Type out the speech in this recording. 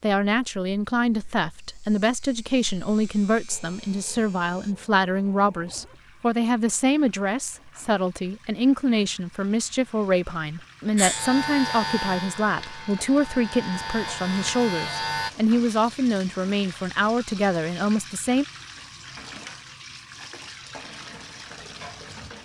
They are naturally inclined to theft, and the best education only converts them into servile and flattering robbers, for they have the same address, subtlety, and inclination for mischief or rapine. Minette sometimes occupied his lap, with 2 or 3 kittens perched on his shoulders, and he was often known to remain for an hour together in almost the same